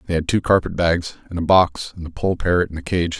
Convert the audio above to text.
They had 2 carpet bags and a box and the pole parrot in a cage.